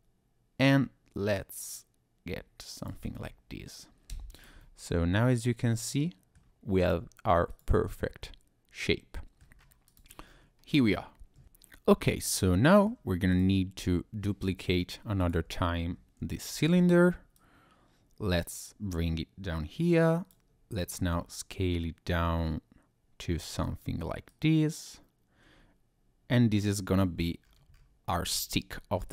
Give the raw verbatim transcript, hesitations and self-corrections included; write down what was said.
And let's get something like this. So now, as you can see, we have our perfect shape. Here we are. Okay, so now we're gonna need to duplicate another time this cylinder. Let's bring it down here. Let's now scale it down to something like this. And this is gonna be our stick of